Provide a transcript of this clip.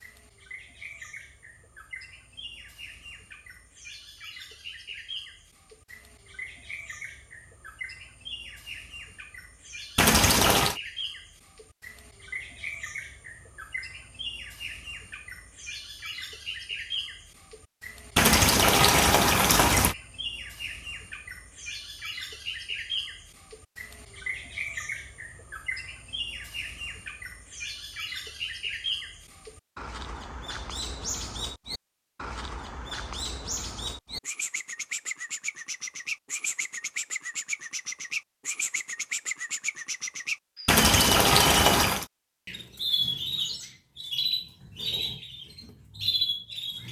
(no speech)